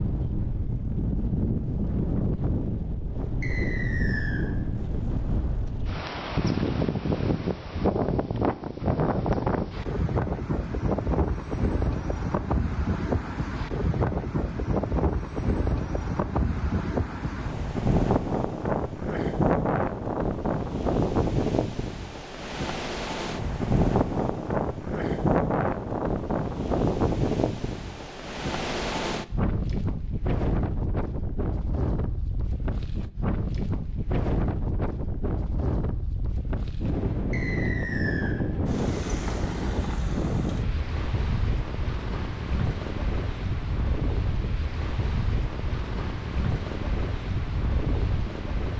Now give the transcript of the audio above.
(no speech)